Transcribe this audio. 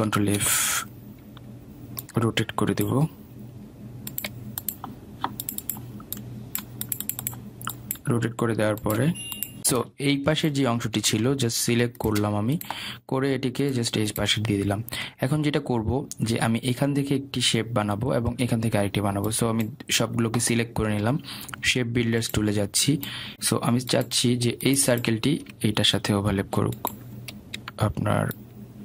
Ctrl F rotate করে দেব rotate করে দেওয়ার পরে সো এই পাশের যে অংশটি ছিল জাস্ট সিলেক্ট করলাম আমি করে এটিকে জাস্ট এই পাশে দিয়ে দিলাম এখন যেটা করব যে আমি এখান থেকে একটি শেপ বানাবো এবং এখান থেকে আরেকটি বানাবো সো আমি সবগুলোকে সিলেক্ট করে নিলাম শেপ বিল্ডার্স টুলে যাচ্ছি সো আমি চাচ্ছি যে এই সার্কেলটি এইটার সাথে ওভারল্যাপ করুক আপনার